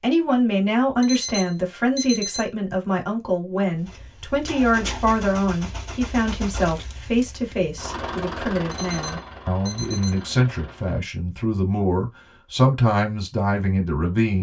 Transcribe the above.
Anyone may now understand the frenzied excitement of my uncle when, 20 yards farther on, he found himself face to face with a primitive man. In an eccentric fashion through the moor, sometimes diving into ravines,